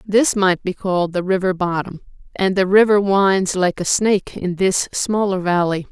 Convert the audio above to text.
This might be called the river bottom, and the river winds like a snake in this smaller valley.